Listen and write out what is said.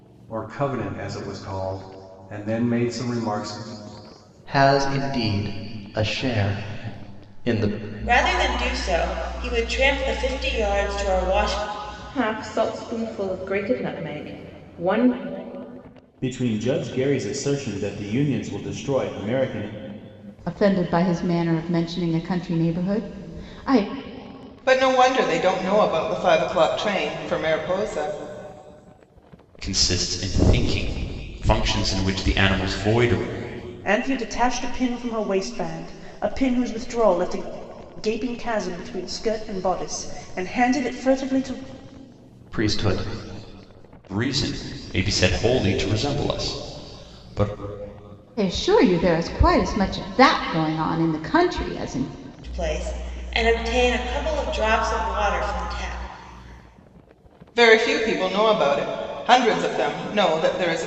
or covenant as it was called, and then made some remarks. Has indeed a share in the... Rather than do so, he would tramp the 50 yards to our wash... Half saltspoonful of grated nutmeg. 1... Between Judge Gary's assertion that the unions will destroy American... Offended by his manner of mentioning a country neighborhood? But no wonder they don't know about the 5 o'clock train for Mariposa. Consists in thinking, functions in which the animal's void of... Anthea detached a pin from her waistband, a pin whose withdrawal left a gaping chasm between skirt and bodice, and handed it furtively to... Priesthood. Reason may be said wholly to resemble us, but... I assure you there is quite as much of that going on in the country as in... place, and obtain a couple of drops of water from the tap. Very few people know about it. Hundreds of them know that there is